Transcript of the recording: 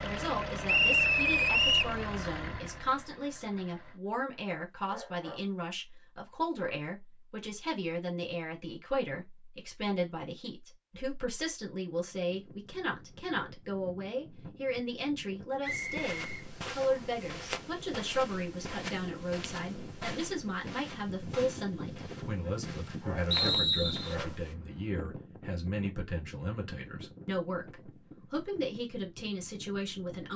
The result is that this heated equatorial zone is constantly sending up warm air caused by the inrush of colder air, which is heavier than the air at the equator, expanded by the heat. Who persistently will say, "We cannot go away. Here in the entry, let us stay. Colored beggars." Much of the shrubbery was cut down at roadside that Mrs. Mott might have the full sunlight. Queen Elizabeth, who had a different dress for every day of the year, has many potential imitators. No work. Hoping that he could obtain a situation with an